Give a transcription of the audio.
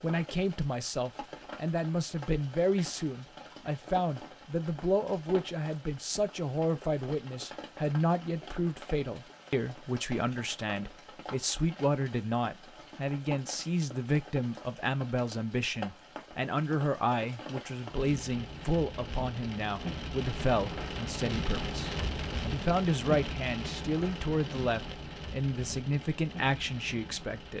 When I came to myself, and that must have been very soon, I found that the blow of which I had been such a horrified witness had not yet proved fatal. Here, which we understand, if Sweetwater did not, had again seized the victim of Amabel's ambition, and under her eye, which was blazing full upon him now, with a fell and steady purpose. He found his right hand stealing toward the left in the significant action she expected.